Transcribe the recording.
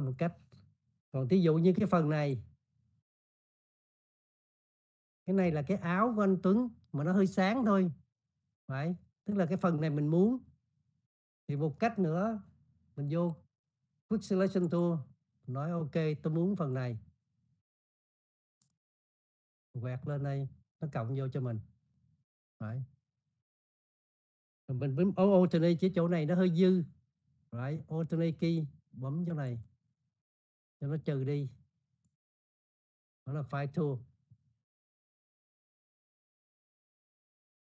một cách. Còn thí dụ như cái phần này, cái này là cái áo của anh Tuấn mà nó hơi sáng thôi, phải, tức là cái phần này mình muốn. Thì một cách nữa mình vô Quick Selection Tool, nói ok tôi muốn phần này, quẹt lên đây nó cộng vô cho mình, phải. Mình bấm alternate chỉ chỗ này nó hơi dư, right, alternate key bấm chỗ này cho nó trừ đi, đó là File Tool.